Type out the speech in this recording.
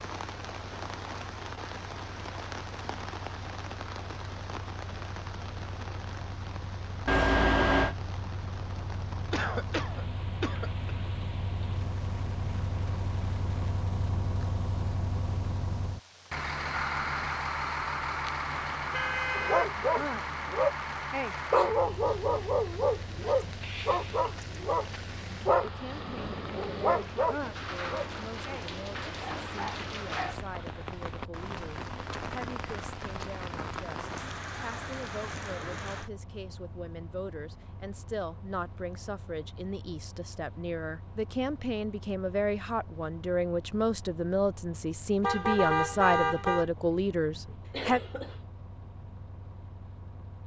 Hey. The campaign ended there. Militants seemed to be on the side of the political leaders. Heavy fists came down on desks. Casting a vote for it would help his case with women voters, and still not bring suffrage in the East a step nearer. The campaign became a very hot one, during which most of the militancy seemed to be on the side of the political leaders.